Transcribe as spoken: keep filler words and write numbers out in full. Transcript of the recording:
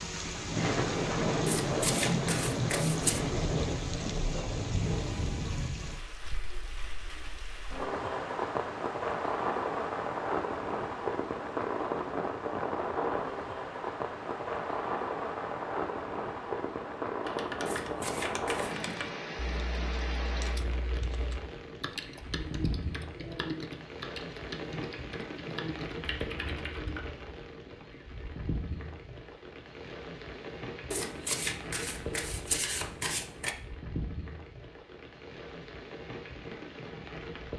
(no speech)